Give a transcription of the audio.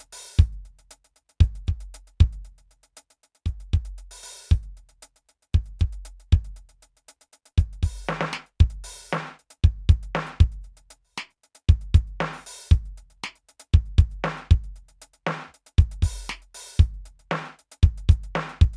(no speech)